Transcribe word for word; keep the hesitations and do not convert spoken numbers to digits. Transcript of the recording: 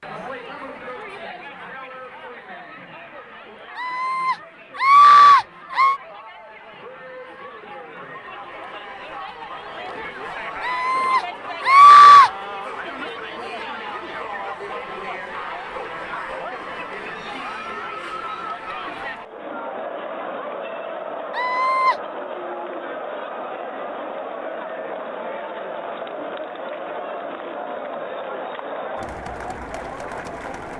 (no speech)